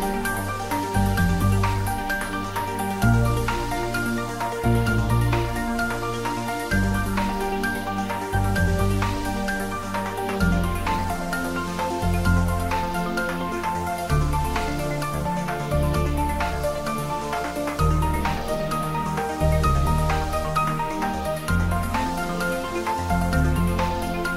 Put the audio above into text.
(no speech)